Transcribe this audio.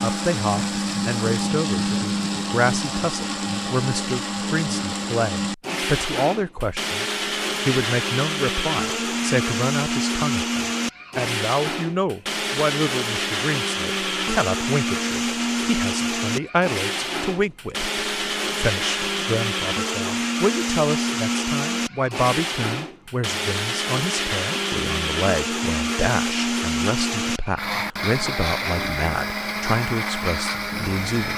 Up they hopped and raced over to the grassy tussle where Mr. Greensnake lay. But to all their questions he would make no reply, save to run out his tongue at them. And now you know why little Mr. Greensnake cannot wink at you. He hasn't any eyelids to wink with, finished Grandfather Frog. Will you tell us next time why Bobby Coon wears wings on his tail? On the leg, while Dash and the rest of the pack race about like mad, trying to express the exuberance